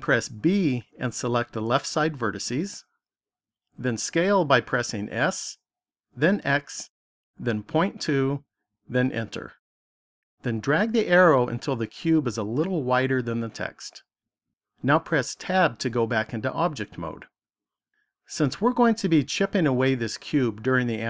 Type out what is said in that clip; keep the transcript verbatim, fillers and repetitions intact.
Press B and select the left side vertices. Then scale by pressing S, then X, then zero point two, then enter. Then drag the arrow until the cube is a little wider than the text. Now press Tab to go back into object mode. Since we're going to be chipping away this cube during the